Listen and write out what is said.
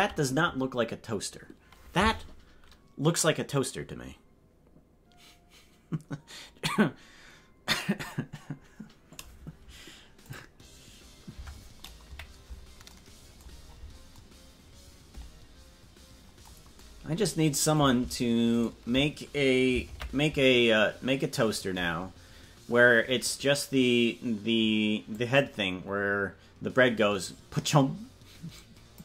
That does not look like a toaster. That looks like a toaster to me. I just need someone to make a toaster now, where it's just the head thing where the bread goes pa-chung.